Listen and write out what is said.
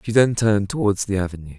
He then turned towards the avenue.